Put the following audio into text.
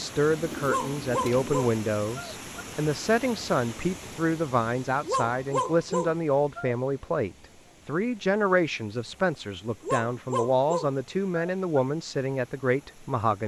stirred the curtains at the open windows, and the setting sun peeped through the vines outside and glistened on the old family plate. 3 generations of Spencers looked down from the walls on the 2 men and the woman sitting at the great mahogany